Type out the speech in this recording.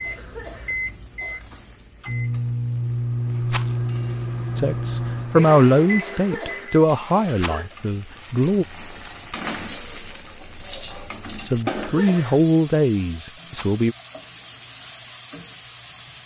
From our low state to a higher life of glory. Some 3 whole days this will be